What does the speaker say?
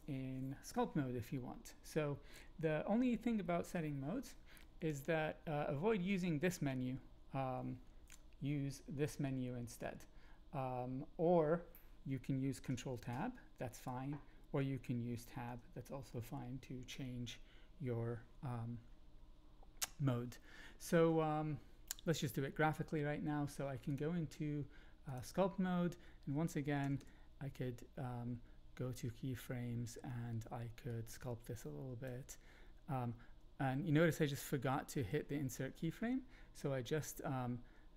in sculpt mode if you want. So the only thing about setting modes is that avoid using this menu. Use this menu instead. Or you can use Control Tab, that's fine. Or you can use Tab, that's also fine, to change your mode. So let's just do it graphically right now. So I can go into sculpt mode, and once again I could go to keyframes and I could sculpt this a little bit. And you notice I just forgot to hit the insert keyframe, so I just